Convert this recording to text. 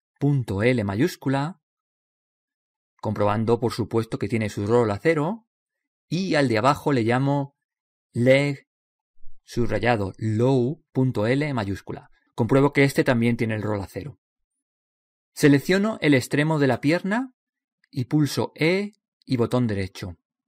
.L mayúscula, comprobando por supuesto que tiene su rol a 0, y al de abajo le llamo leg subrayado low.L mayúscula. Compruebo que este también tiene el rol a 0. Selecciono el extremo de la pierna y pulso E y botón derecho.